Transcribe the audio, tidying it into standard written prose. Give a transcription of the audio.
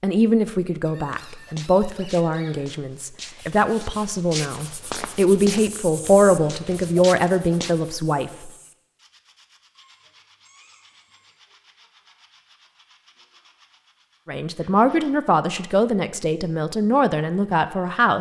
And even if we could go back and both fulfill our engagements, if that were possible now, it would be hateful, horrible to think of your ever being Philip's wife. Arranged that Margaret and her father should go the next day to Milton Northern and look out for a house.